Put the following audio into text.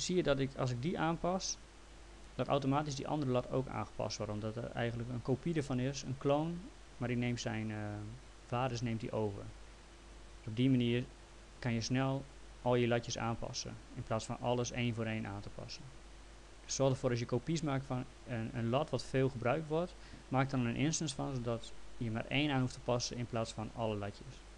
zie je dat als ik die aanpas, dat automatisch die andere lat ook aangepast wordt. Omdat er eigenlijk een kopie ervan is, een kloon, maar die neemt zijn waardes over. Op die manier kan je snel al je latjes aanpassen, in plaats van alles 1 voor 1 aan te passen. Dus zorg ervoor als je kopies maakt van een lat wat veel gebruikt wordt, maak dan een instance van, zodat je maar 1 aan hoeft te passen in plaats van alle latjes.